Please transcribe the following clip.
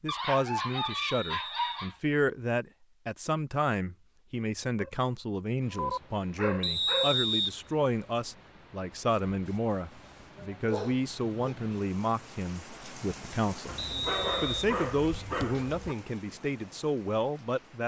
This causes me to shudder, and fear that at some time he may send a council of angels upon Germany, utterly destroying us like Sodom and Gomorrah, because we so wantonly mock him with the council. For the sake of those to whom nothing can be stated so well but that